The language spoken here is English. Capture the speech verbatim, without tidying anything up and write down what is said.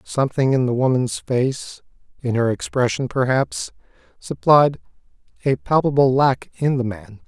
Something in the woman's face, in her expression perhaps, supplied a palpable lack in the man.